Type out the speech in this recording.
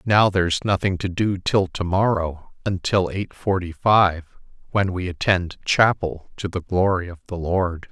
Now there's nothing to do till tomorrow, until 8:45, when we attend chapel to the glory of the Lord.